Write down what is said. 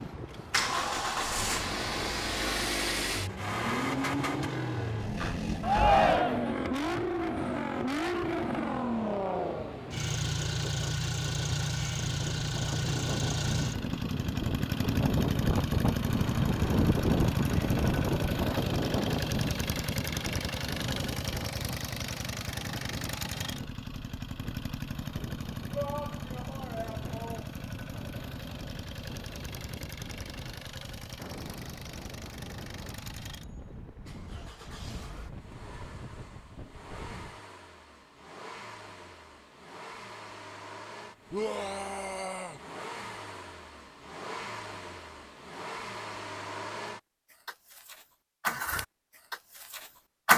(no speech)